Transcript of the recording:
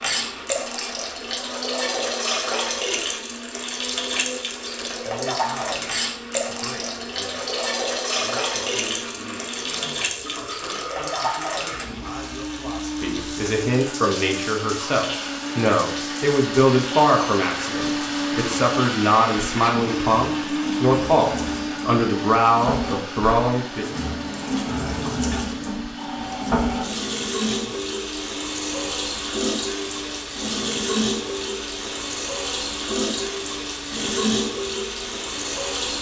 Is a hint from nature herself. No, it was builded far from accident. It suffered not in smiling pomp, nor calm, under the brow of thronged business.